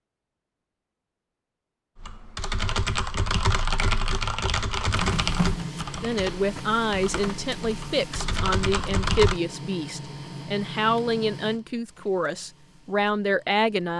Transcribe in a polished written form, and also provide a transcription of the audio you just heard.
Presented with eyes intently fixed on the amphibious beast, and howling in uncouth chorus round their agonized